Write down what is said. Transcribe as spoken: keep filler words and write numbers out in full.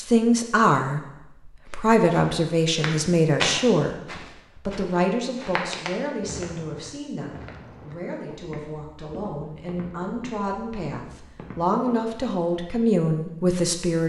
Things are. Private observation has made us sure, but the writers of books rarely seem to have seen them, rarely to have walked alone in an untrodden path long enough to hold commune with the spirit